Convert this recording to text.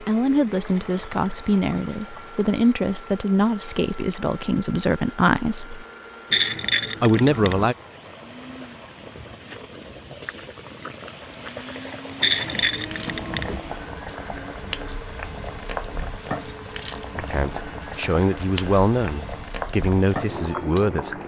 Ellen had listened to this gossipy narrative with an interest that did not escape Isabel King's observant eyes. I would never have allowed... account, showing that he was well known, giving notice, as it were, that